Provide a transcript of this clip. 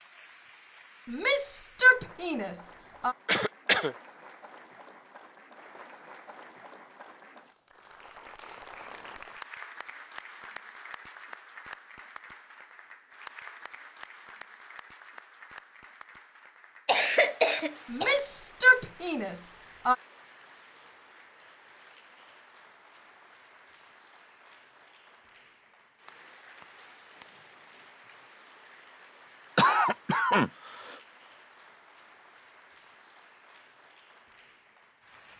Mr. Penis. Mr. Penis.